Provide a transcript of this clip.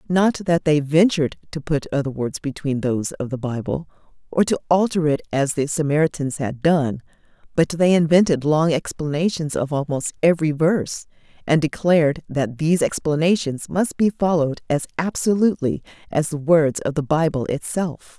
Not that they ventured to put other words between those of the Bible, or to alter it as the Samaritans had done, but they invented long explanations of almost every verse, and declared that these explanations must be followed as absolutely as the words of the Bible itself.